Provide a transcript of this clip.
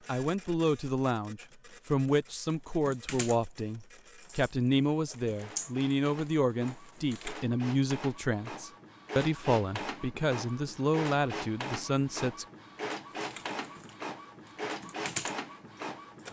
I went below to the lounge, from which some chords were wafting. Captain Nemo was there, leaning over the organ, deep in a musical trance. Already fallen, because in this low latitude the sun sets